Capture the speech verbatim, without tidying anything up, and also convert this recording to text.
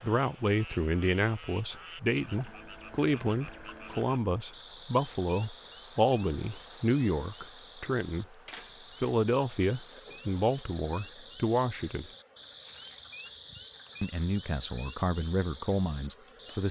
The route lay through Indianapolis, Dayton, Cleveland, Columbus, Buffalo, Albany, New York, Trenton, Philadelphia, and Baltimore to Washington. And Newcastle or Carbon River coal mines, with a